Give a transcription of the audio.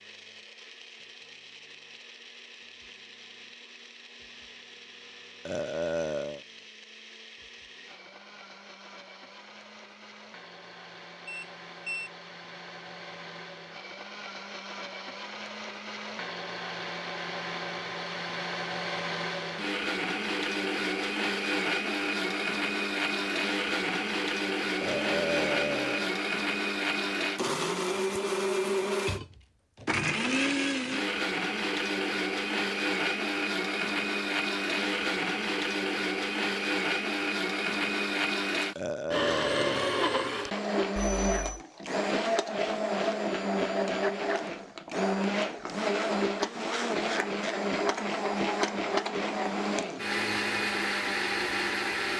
(no speech)